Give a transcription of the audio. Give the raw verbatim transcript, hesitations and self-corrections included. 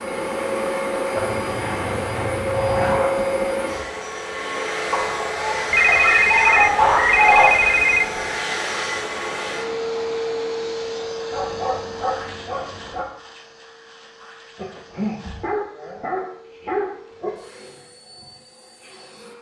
(no speech)